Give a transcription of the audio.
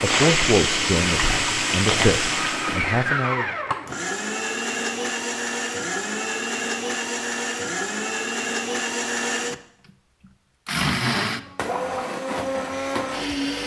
The fourth wolf joined the pack, and the fifth, and half an hour.